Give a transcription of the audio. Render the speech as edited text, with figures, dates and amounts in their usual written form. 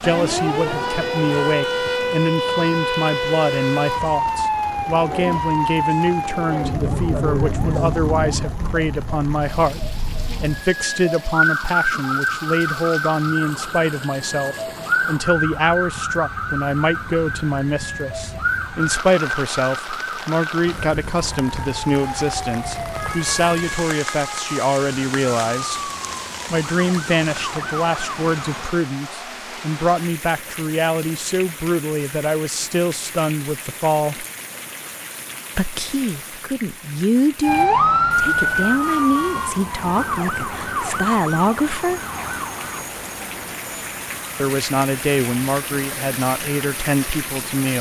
Jealousy would have kept me awake and inflamed my blood and my thoughts, while gambling gave a new turn to the fever which would otherwise have preyed upon my heart, and fixed it upon a passion which laid hold on me in spite of myself, until the hour struck when I might go to my mistress. In spite of herself, Marguerite got accustomed to this new existence, whose salutary effects she already realized. My dream vanished at the last words of Prudence, and brought me back to reality so brutally that I was still stunned with the fall. But Keith, couldn't you do it? Take it down on me as he talked like a stylographer? There was not a day when Marguerite had not 8 or 10 people to meal.